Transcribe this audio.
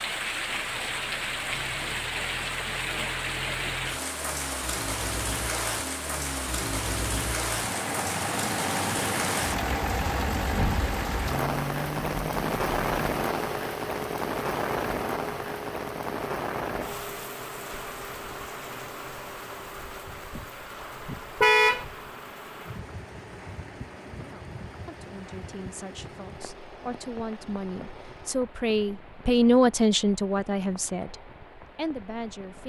Such thoughts or to want money, so pray pay no attention to what I have said. And the badger